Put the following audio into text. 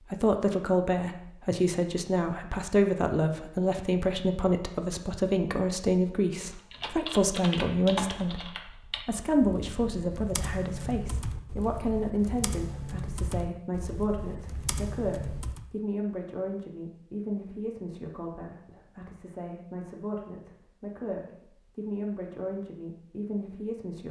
I thought little Colbert, as you said just now, had passed over that love and left the impression upon it of a spot of ink or a stain of grease. Frightful scandal, you understand? A scandal which forces a brother to hide his face. In what can an intendant, that is to say, my subordinate, the clerk, give me umbrage or injure me, even if he is Monsieur Colbert, that is to say, my subordinate, my clerk, give me umbrage or injure me, even if he is Monsieur